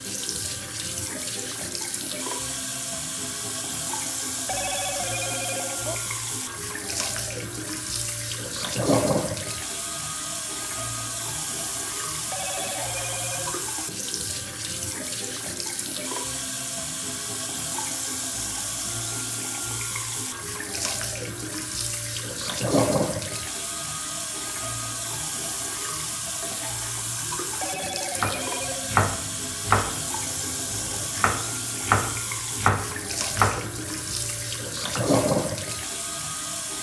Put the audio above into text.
(no speech)